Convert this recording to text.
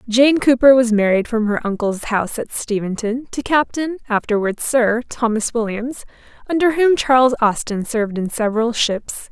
Jane Cooper was married from her uncle's house at Steventon to Captain, afterwards Sir, Thomas Williams, under whom Charles Austin served in several ships,